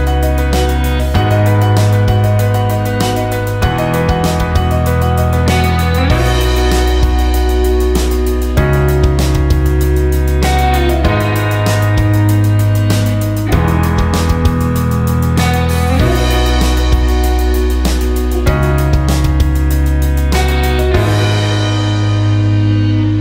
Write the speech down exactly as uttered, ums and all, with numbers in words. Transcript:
(no speech)